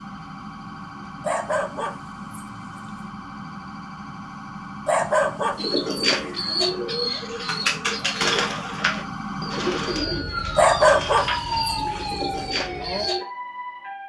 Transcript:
(no speech)